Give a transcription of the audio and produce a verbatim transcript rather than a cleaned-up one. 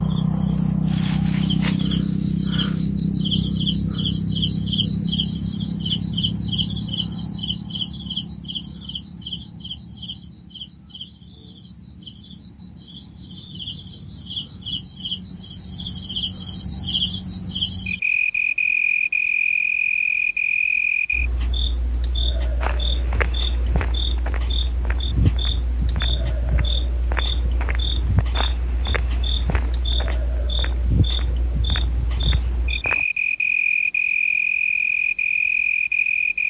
(no speech)